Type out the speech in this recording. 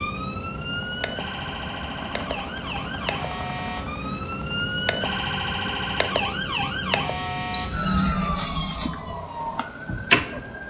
(no speech)